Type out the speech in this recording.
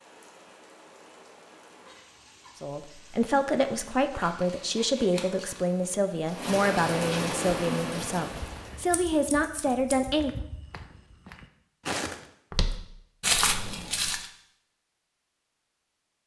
And felt that it was quite proper that she should be able to explain to Sylvia more about her name than Sylvia knew herself. Sylvia has not said or done anything.